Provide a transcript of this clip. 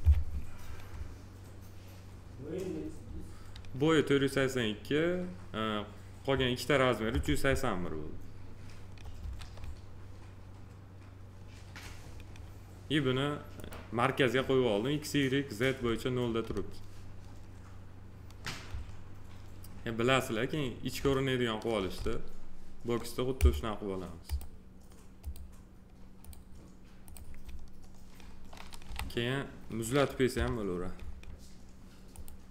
Bo'yi 482, qolgan ikkita razmeri 381 bo'ldi. Buni markazga qo'yib oldim. X, Y, Z bo'yicha 0 da turibdi. Bilasizlar, keyin ichki o'rinadigan qilib olishdi. Boksda xuddi shunaqa qilib olamiz. Keyin muzlatib qo'ysa ham bo'laveradi.